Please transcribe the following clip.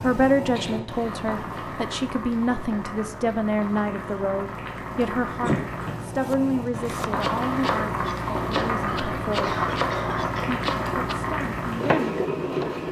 Her better judgment told her that she could be nothing to this debonair knight of the road, yet her heart stubbornly resisted all the arguments that the reason put forward.